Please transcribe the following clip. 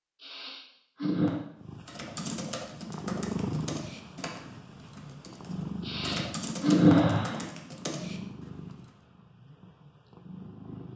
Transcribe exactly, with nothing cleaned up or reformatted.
(no speech)